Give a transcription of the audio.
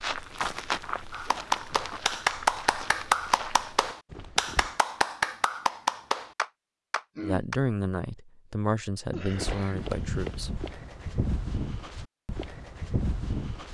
That during the night, the Martians had been surrounded by troops.